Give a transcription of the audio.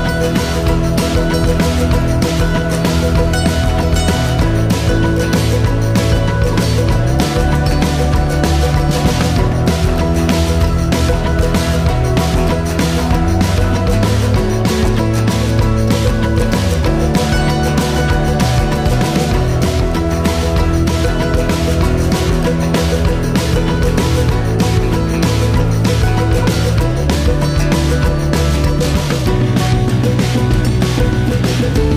(no speech)